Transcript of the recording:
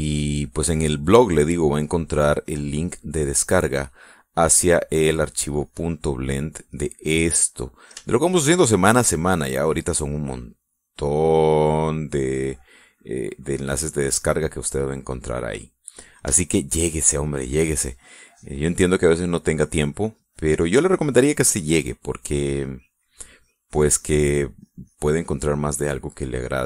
Y pues en el blog, le digo, va a encontrar el link de descarga hacia el archivo .blend de esto. De lo que vamos haciendo semana a semana. Ya ahorita son un montón de enlaces de descarga que usted va a encontrar ahí. Así que lléguese, hombre, lléguese. Yo entiendo que a veces no tenga tiempo, pero yo le recomendaría que se llegue porque pues que puede encontrar más de algo que le agrade.